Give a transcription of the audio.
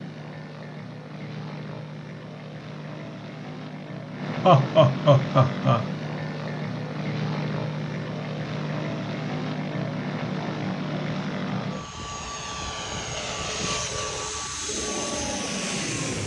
(no speech)